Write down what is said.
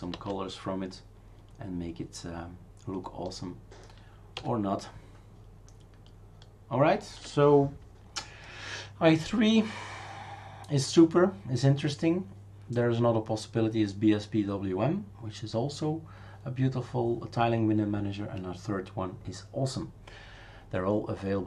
some colors from it and make it look awesome or not. Alright, so i3 is super, is interesting. There's another possibility is BSPWM, which is also a beautiful tiling window manager, and our third one is Awesome. They're all available